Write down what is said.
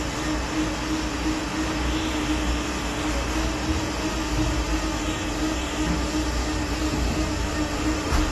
(no speech)